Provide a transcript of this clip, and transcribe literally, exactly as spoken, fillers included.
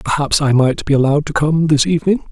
Perhaps I might be allowed to come this evening?